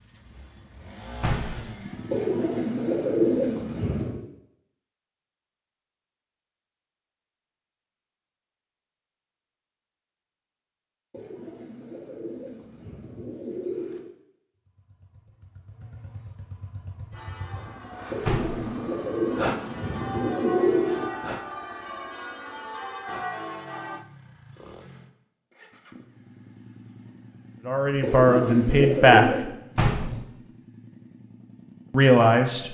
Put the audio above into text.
Already borrowed and paid back. Realized